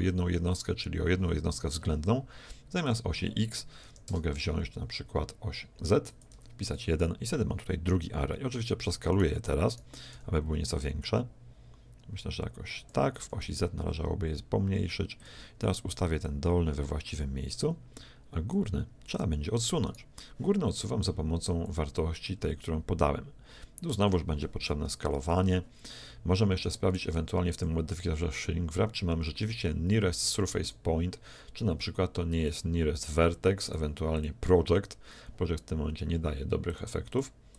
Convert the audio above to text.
jedną jednostkę, czyli o jedną jednostkę względną. Zamiast osi x mogę wziąć na przykład oś z, wpisać 1 i wtedy mam tutaj drugi array. I oczywiście przeskaluję je teraz, aby były nieco większe. Myślę, że jakoś tak. W osi z należałoby je pomniejszyć. Teraz ustawię ten dolny we właściwym miejscu, a górny trzeba będzie odsunąć. Górny odsuwam za pomocą wartości tej, którą podałem. Tu znowuż będzie potrzebne skalowanie. Możemy jeszcze sprawdzić ewentualnie w tym modyfikatorze shrink wrap, czy mamy rzeczywiście nearest surface point, czy na przykład to nie jest nearest vertex, ewentualnie project. Project w tym momencie nie daje dobrych efektów.